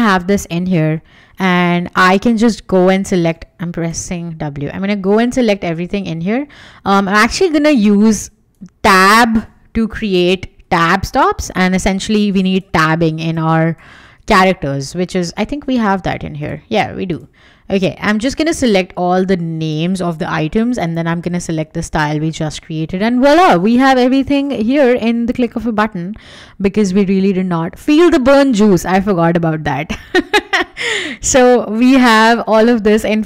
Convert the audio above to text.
have this in here, and I can just go and select, I'm pressing W. I'm going to go and select everything in here. I'm actually going to use tab to create tab stops, and essentially we need tabbing in our characters, which is, I think we have that in here. Yeah, we do. Okay, I'm just going to select all the names of the items, and then I'm going to select the style we just created, and voila, we have everything here in the click of a button, because we really did not feel the burn juice. I forgot about that. So we have all of this in